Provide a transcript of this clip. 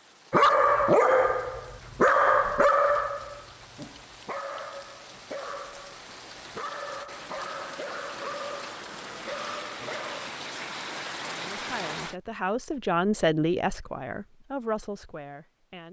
Silence at the house of John Sedley, Esquire, of Russell Square, and